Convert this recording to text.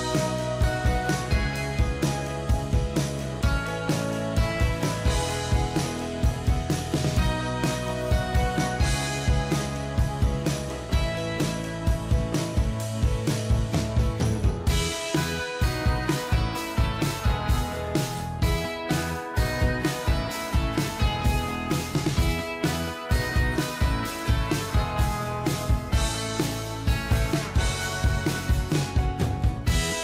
(no speech)